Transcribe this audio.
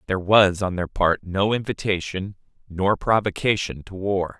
There was on their part no invitation nor provocation to war.